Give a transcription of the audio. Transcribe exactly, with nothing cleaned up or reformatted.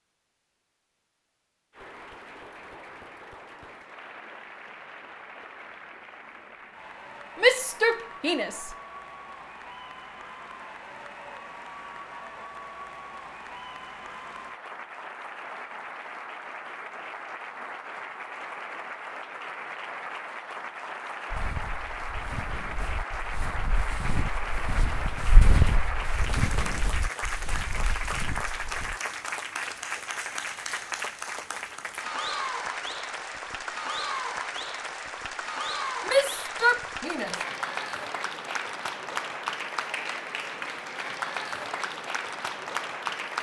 Mister Penis. Penis.